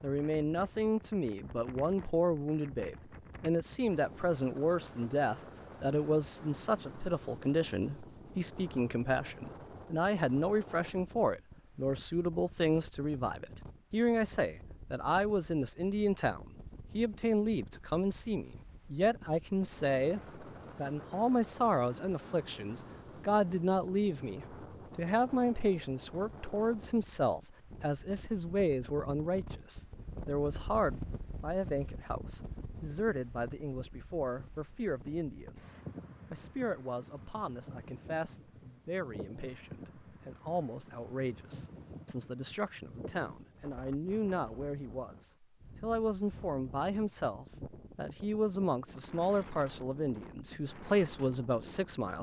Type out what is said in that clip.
there remained nothing to me but one poor wounded babe, and it seemed at present worse than death that it was in such a pitiful condition, bespeaking compassion, and I had no refreshing for it, nor suitable things to revive it. Hearing, I say, that I was in this Indian town, he obtained leave to come and see me. Yet I can say, that in all my sorrows and afflictions, God did not leave me, to have my impatience work towards himself, as if his ways were unrighteous. There was hard by a vacant house, deserted by the English before, for fear of the Indians. My spirit was, upon this I confess, very impatient, and almost outrageous, since the destruction of the town, and I knew not where he was, till I was informed by himself that he was amongst a smaller parcel of Indians, whose place was about 6 miles